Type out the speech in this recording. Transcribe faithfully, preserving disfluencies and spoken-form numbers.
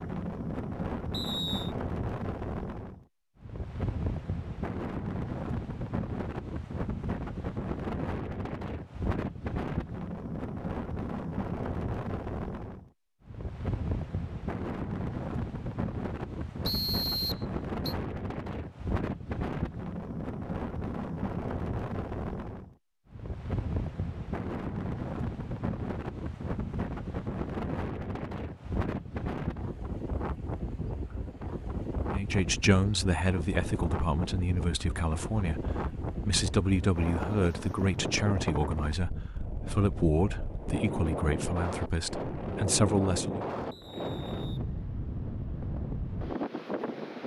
H H Jones, the head of the ethical department in the University of California, Missus W W Hurd, the great charity organizer, Philip Ward, the equally great philanthropist, and several lesser